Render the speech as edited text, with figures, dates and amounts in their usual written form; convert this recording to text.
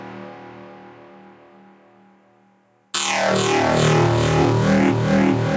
(no speech)